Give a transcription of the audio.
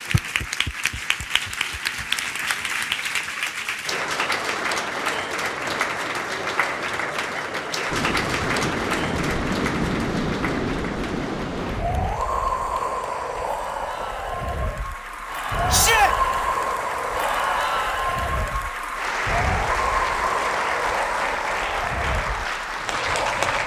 (no speech)